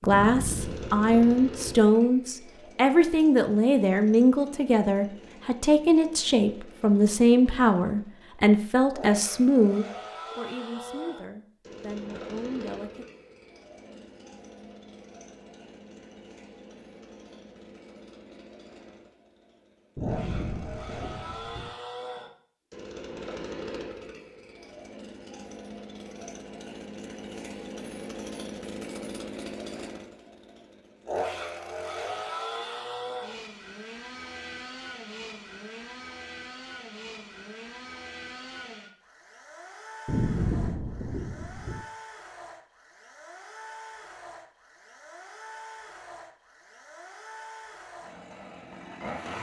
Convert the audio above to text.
Glass, iron, stones, everything that lay there mingled together had taken its shape from the same power and felt as smooth or even smoother than her own delicate.